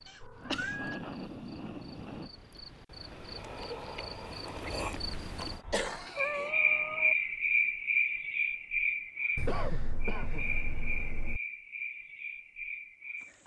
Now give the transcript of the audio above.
(no speech)